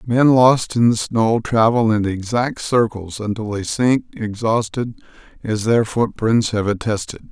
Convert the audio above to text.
Men lost in the snow travel in exact circles until they sink, exhausted, as their footprints have attested.